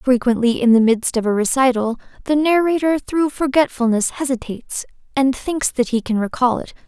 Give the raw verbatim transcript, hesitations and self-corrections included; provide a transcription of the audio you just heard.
Frequently in the midst of a recital, the narrator through forgetfulness hesitates and thinks that he can recall it,